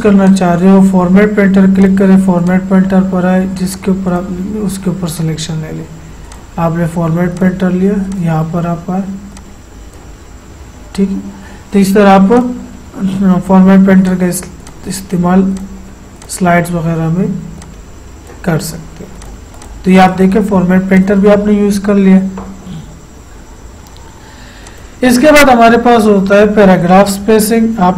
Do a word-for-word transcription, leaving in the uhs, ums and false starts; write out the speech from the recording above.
करना चाह रहे हो फॉर्मेट प्रिंटर क्लिक करें, फॉर्मेट प्रिंटर पर आए, जिसके ऊपर आप उसके ऊपर सिलेक्शन ले लें। आपने फॉर्मेट प्रिंटर लिया, यहाँ पर आप आए, ठीक है। तो इस तरह आप फॉर्मेट प्रिंटर का इस्तेमाल स्लाइड्स वगैरह में कर सकते हो। तो ये आप देखें फॉर्मेट प्रिंटर भी आपने यूज कर लिया। इसके बाद हमारे पास होता है पैराग्राफ स्पेसिंग। आप